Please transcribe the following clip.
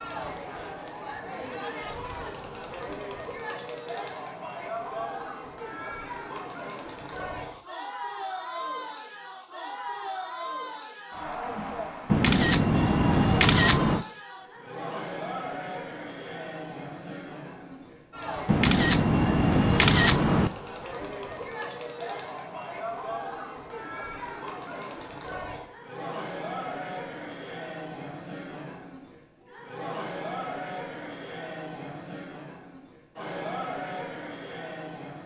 (no speech)